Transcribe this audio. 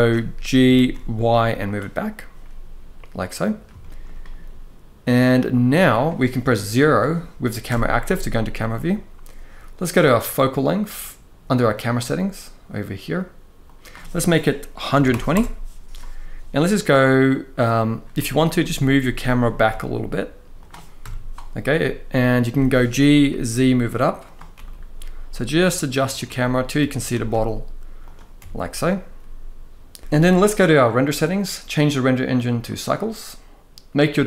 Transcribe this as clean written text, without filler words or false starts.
So G, Y, and move it back, like so. And now we can press 0 with the camera active to go into camera view. Let's go to our focal length under our camera settings over here. Let's make it 120. And let's just go, if you want to, just move your camera back a little bit. Okay, and you can go G, Z, move it up. So just adjust your camera till you can see the bottle, like so. And then let's go to our render settings, change the render engine to cycles. Make your